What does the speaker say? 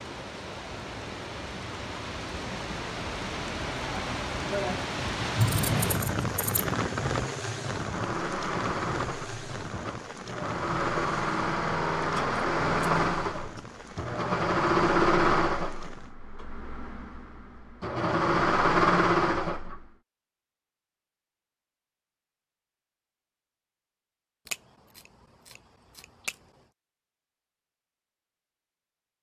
(no speech)